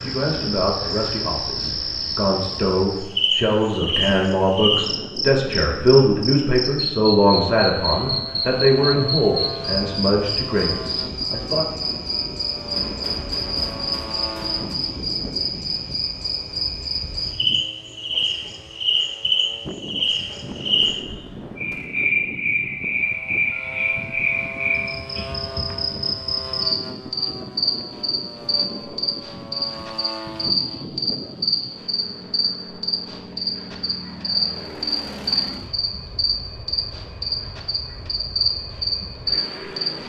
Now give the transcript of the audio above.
She glanced about the rusty office. Gone stove, shelves of tan law books, desk chair filled with newspapers so long sat upon that they were in holes and smudged to grayness. I thought,